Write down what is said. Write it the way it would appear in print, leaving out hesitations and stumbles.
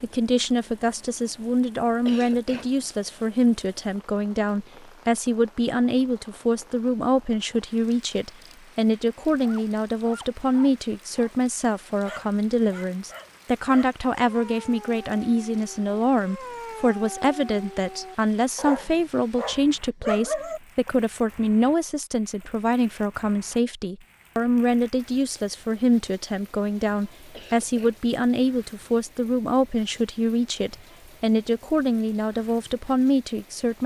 The condition of Augustus's wounded arm rendered it useless for him to attempt going down, as he would be unable to force the room open should he reach it, and it accordingly now devolved upon me to exert myself for our common deliverance. Their conduct, however, gave me great uneasiness and alarm, for it was evident that, unless some favourable change took place, they could afford me no assistance in providing for our common safety. The arm rendered it useless for him to attempt going down, as he would be unable to force the room open should he reach it, and it accordingly now devolved upon me to exert